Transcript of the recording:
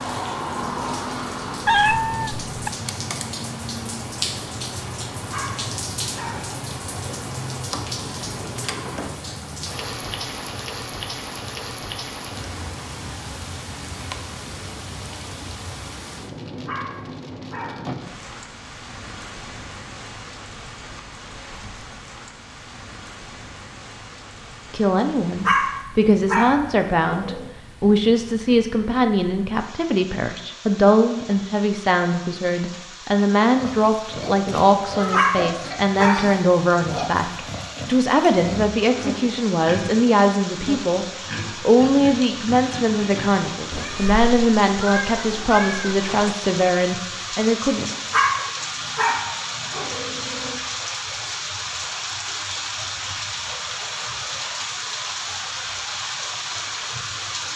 Kill anyone, because his hands are bound, and wishes to see his companion in captivity perish. A dull and heavy sound was heard, and the man dropped like an ox on his face, and then turned over on his back. It was evident that the execution was, in the eyes of the people, only the commencement of the carnival. The man in the mantle had kept his promise to the Traustaverin, and there could